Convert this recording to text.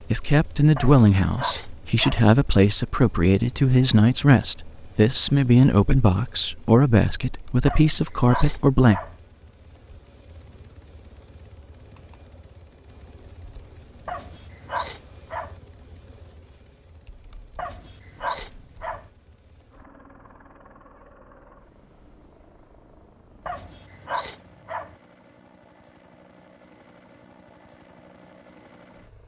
If kept in the dwelling house, he should have a place appropriated to his night's rest. This may be an open box or a basket with a piece of carpet or blanket.